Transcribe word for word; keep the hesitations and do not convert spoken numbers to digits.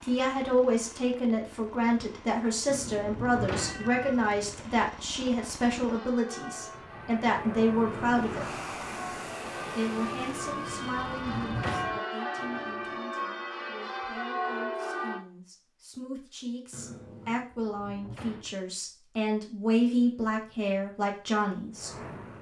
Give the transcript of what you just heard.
Tia had always taken it for granted that her sister and brothers recognized that she had special abilities and that they were proud of it. They were handsome, smiling youths of eighteen and twenty, with pale gold skins, smooth cheeks, aquiline features, and wavy black hair like Johnny's.